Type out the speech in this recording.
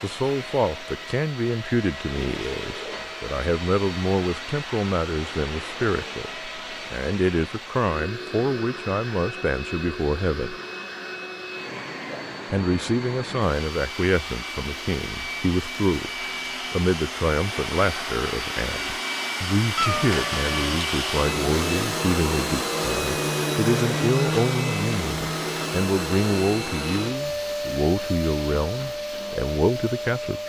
The sole fault that can be imputed to me is that I have meddled more with temporal matters than with spiritual, and it is a crime for which I must answer before heaven." And receiving a sign of acquiescence from the king, he withdrew, amid the triumphant laughter of Anne. "Grieved to hear it, my liege," replied Wolsey, heaving a deep sigh. "It is an ill-omened union, and will bring woe to you, woe to your realm, and woe to the castle